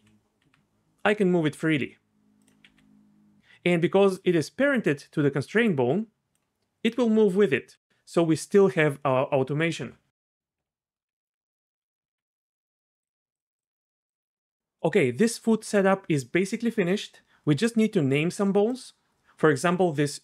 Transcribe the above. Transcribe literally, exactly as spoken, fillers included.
I can move it freely. And because it is parented to the constraint bone, it will move with it. So we still have our automation. Okay, this foot setup is basically finished. We just need to name some bones. For example, this